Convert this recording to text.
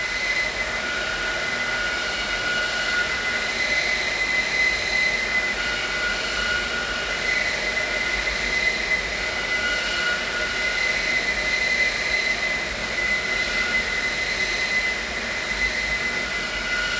(no speech)